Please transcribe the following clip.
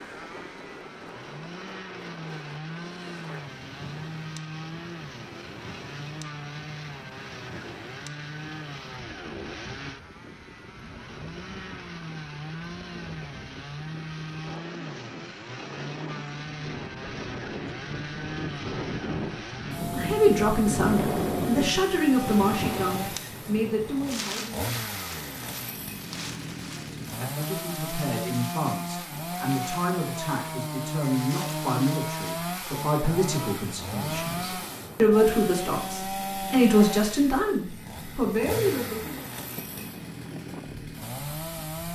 A heavy drop in sound and the shuddering of the marshy ground made the two everything prepared in advance, and the time of attack was determined not by military but by political considerations. We were through the stops, and it was just in time for where we were going.